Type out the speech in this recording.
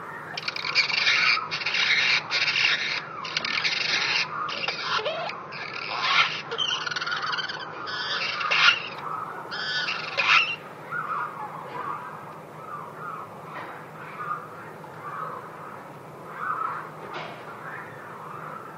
(no speech)